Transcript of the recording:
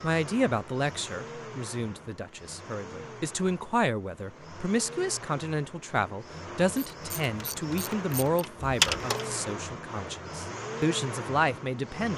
My idea about the lecture, resumed the Duchess hurriedly, is to inquire whether promiscuous continental travel doesn't tend to weaken the moral fiber of the social conscience. Illusions of life may depend